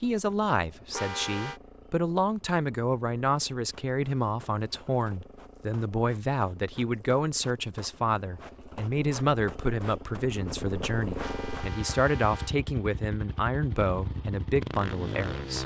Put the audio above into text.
"He is alive," said she, "but a long time ago a rhinoceros carried him off on its horn." Then the boy vowed that he would go in search of his father, and made his mother put him up provisions for the journey, and he started off taking with him an iron bow and a big bundle of arrows.